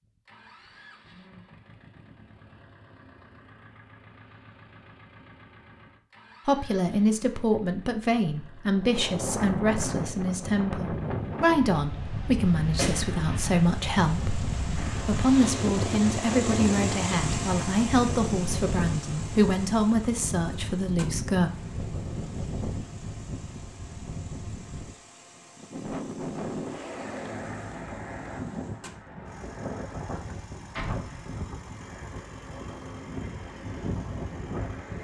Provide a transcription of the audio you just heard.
Popular in his deportment, but vain, ambitious and restless in his temper. Ride on, we can manage this without so much help. Upon this broad hint, everybody rode ahead, while I held the horse for Brandon, who went on with his search for the loose girl.